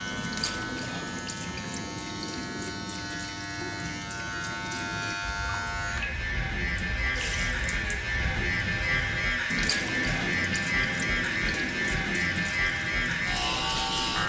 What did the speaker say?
(no speech)